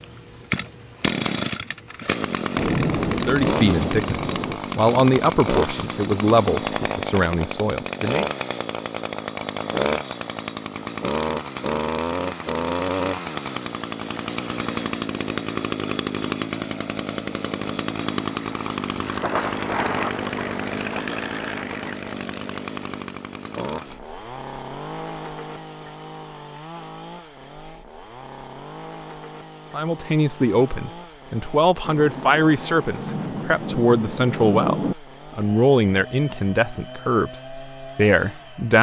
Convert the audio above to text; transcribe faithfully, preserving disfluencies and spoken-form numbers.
thirty feet in thickness, while on the upper portion it was level with the surrounding soil. Simultaneously opened, and twelve hundred fiery serpents crept toward the central well, unrolling their incandescent curves. There, down